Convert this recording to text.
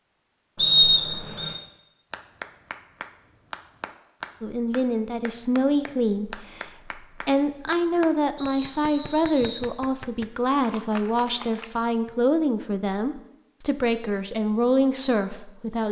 In linen that is snowy clean, and I know that my 5 brothers will also be glad if I wash their fine clothing for them, to breakers and rolling surf without